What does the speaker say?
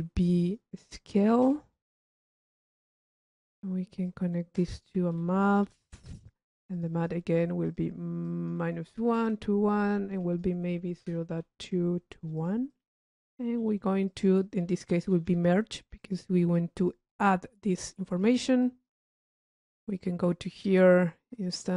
be scale. We can connect this to a math, and the math again will be -1 to 1, and will be maybe 0.2 to 1. And we're going to, in this case, will be merge because we want to add this information. We can go to here, instance